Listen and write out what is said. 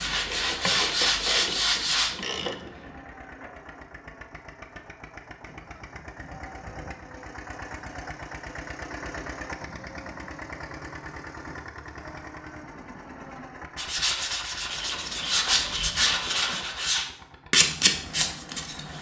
(no speech)